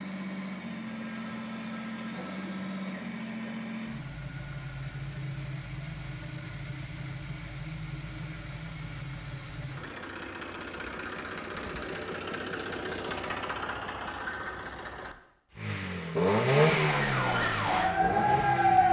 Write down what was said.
(no speech)